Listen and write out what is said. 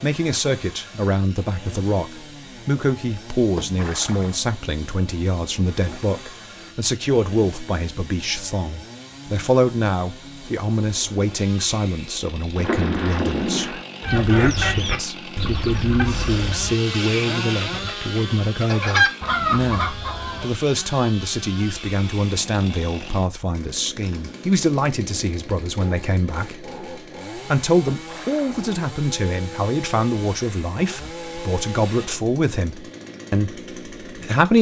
Making a circuit around the back of the rock, Mukoki paused near a small sapling 20 yards from the dead buck and secured Wolf by his babiche thong. There followed now the ominous waiting silence of an awakened wilderness. Now the 8 ships, with their beaming crews, sailed away over the lake toward Maracaibo. Now, for the first time, the city youth began to understand the old Pathfinder's scheme. He was delighted to see his brothers when they came back, and told them all that had happened to him, how he had found the Water of Life, brought a goblet full with him, and happening